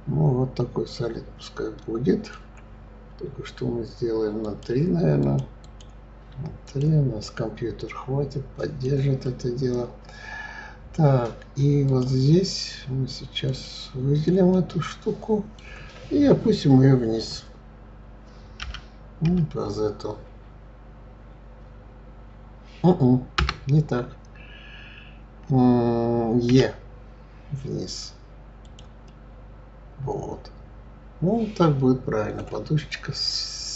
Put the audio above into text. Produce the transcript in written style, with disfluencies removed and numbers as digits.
Ну, вот такой салит пускай будет. Только что мы сделаем на 3, наверное. На 3 у нас компьютер хватит, поддержит это дело. Так, и вот здесь мы сейчас выделим эту штуку и опустим ее вниз. Вот эту. Не так. Е вниз. Вот. Ну, так будет правильно. Подушечка